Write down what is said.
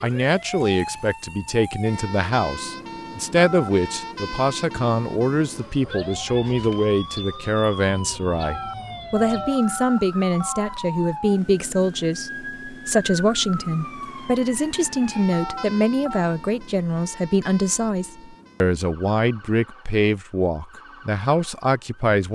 I naturally expect to be taken into the house, instead of which the Pasha Khan orders the people to show me the way to the caravanserai. Well, there have been some big men in stature who have been big soldiers, such as Washington. But it is interesting to note that many of our great generals have been undersized. There is a wide brick paved walk. The house occupies